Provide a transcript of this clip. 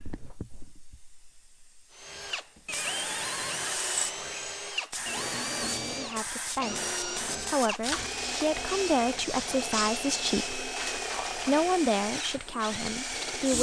Have to spend. However, he had come there to exercise his sheep. No one there should cow him.